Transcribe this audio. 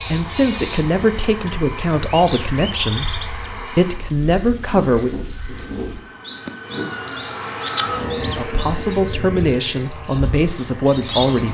And since it can never take into account all the connections, it can never cover with a possible termination on the basis of what is already